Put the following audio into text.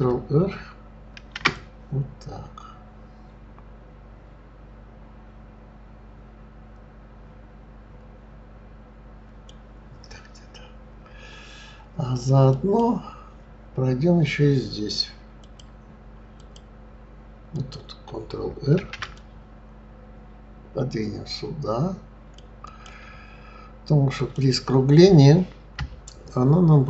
Ctrl-R. Вот так. Так, где-то. А заодно пройдем еще и здесь. Вот тут Ctrl-R. Подвинем сюда. Потому что при скруглении оно нам